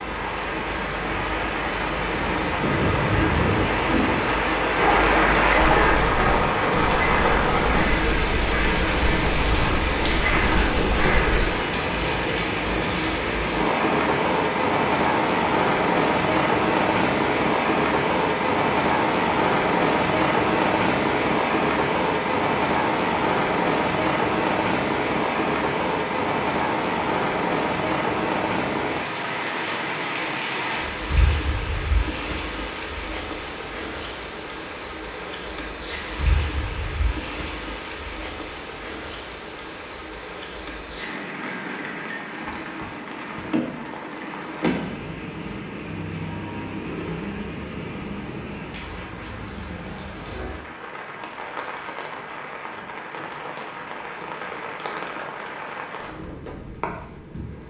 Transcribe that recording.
(no speech)